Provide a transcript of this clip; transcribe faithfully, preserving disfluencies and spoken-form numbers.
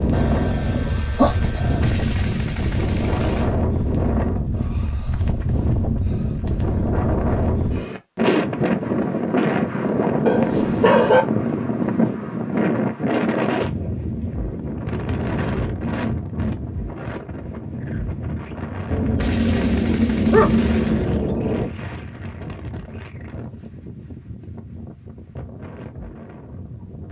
(no speech)